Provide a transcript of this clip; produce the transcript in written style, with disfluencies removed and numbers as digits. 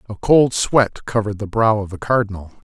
A cold sweat covered the brow of the cardinal.